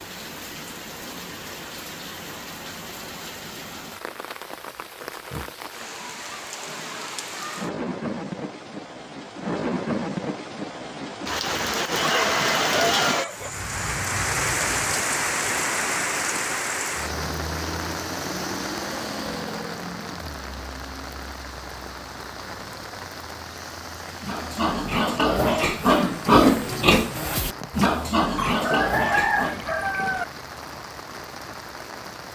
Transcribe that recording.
(no speech)